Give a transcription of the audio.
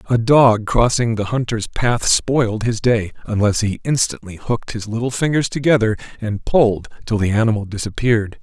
A dog crossing the hunter's path spoiled his day, unless he instantly hooked his little fingers together and pulled till the animal disappeared.